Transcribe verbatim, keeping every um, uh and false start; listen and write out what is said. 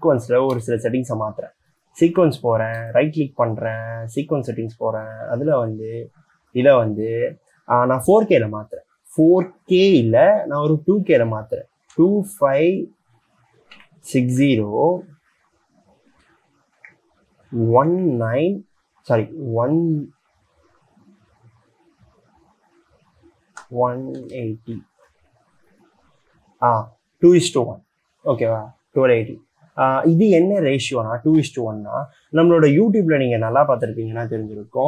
சீக்வன்ஸில் ஒரு சில செட்டிங்ஸை மாற்றுறேன். சீக்வன்ஸ் போகிறேன், ரைட் கிளிக் பண்ணுறேன், சீக்வன்ஸ் செட்டிங்ஸ் போகிறேன். அதில் வந்து இதை வந்து நான் ஃபோர் கேல மாற்றுறேன். ஃபோர் கே இல்லை, நான் ஒரு டூ கேல மாற்றுறேன். Two five six zero one nine sorry one one eighty ah two is two one ஓகேவா, டுவெல் எயிட்டி. இது என்ன ரேஷியோனா டூ இஸ் டூ ஒன்னா நம்மளோட யூடியூப்ல நீங்கள் நல்லா பார்த்துருப்பீங்கன்னா தெரிஞ்சிருக்கும்.